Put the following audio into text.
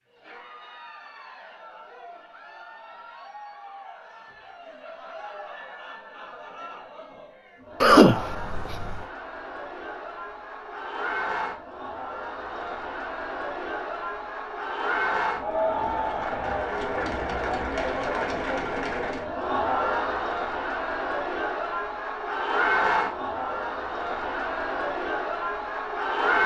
(no speech)